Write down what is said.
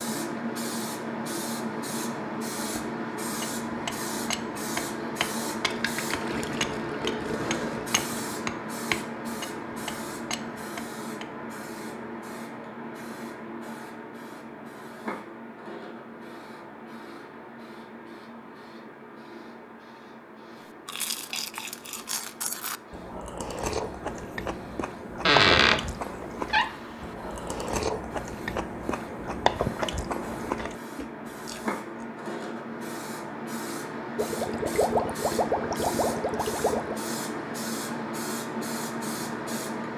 (no speech)